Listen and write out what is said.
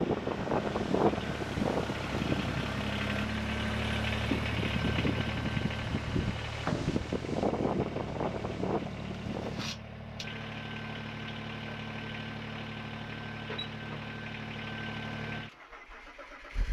(no speech)